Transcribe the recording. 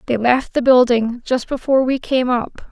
They left the building just before we came up.